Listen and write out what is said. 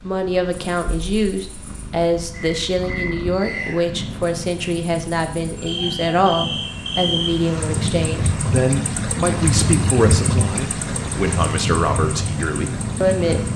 Money of account is used as the shilling in New York, which for a century has not been in use at all as a medium of exchange. Then might we speak for a supply? Went on Mr. Roberts eagerly. I admit,